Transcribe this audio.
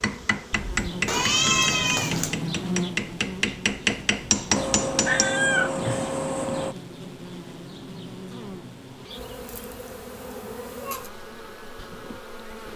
(no speech)